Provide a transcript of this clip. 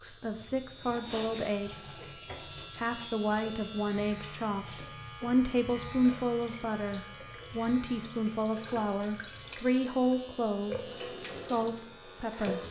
of 6 hard-boiled eggs, half the white of 1 egg chopped, 1 tablespoonful of butter, 1 teaspoonful of flour, 3 whole cloves, salt, pepper.